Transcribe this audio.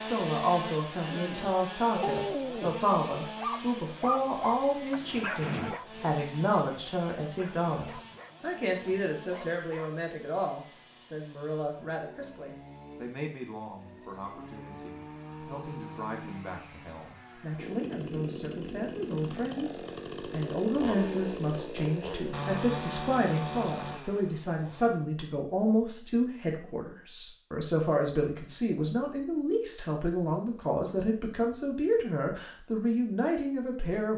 Solar also accompanied Tall's conquest, her father, who before all his chieftains had acknowledged her as his daughter. "I can't see that it's so terribly romantic at all," said Marilla rather crisply. They made me long for an opportunity, helping to drive him back to hell. Naturally, under those circumstances, old friends and old romances must change too. At this disquieting thought, Billy decided suddenly to go almost to headquarters. So far as Billy could see, was not in the least helping along the cause that had become so dear to her, the reuniting of a pair of